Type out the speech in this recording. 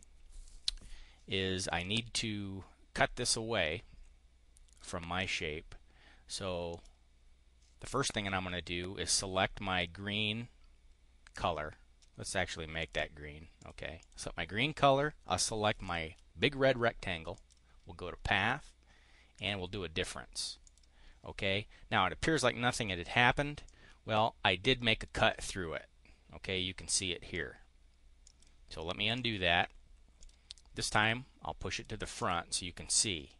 is I need to cut this away from my shape. So the first thing that I'm going to do is select my green color. Let's actually make that green. Okay, so my green color, I'll select my big red rectangle. We'll go to path and we'll do a difference. Okay, now it appears like nothing had happened. Well, I did make a cut through it. Okay, you can see it here. So let me undo that. This time I'll push it to the front so you can see.